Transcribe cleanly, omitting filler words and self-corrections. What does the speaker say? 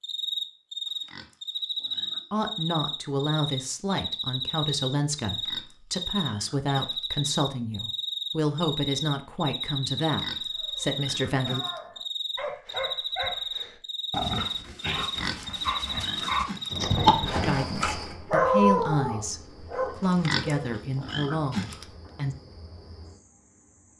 ought not to allow this slight on Countess Olenska to pass without consulting you. We'll hope it has not quite come to that, said Mr. Vander... Guidance. Her pale eyes clung together in prolonged and